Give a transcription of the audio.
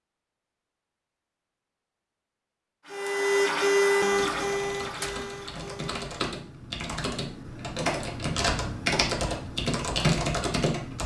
(no speech)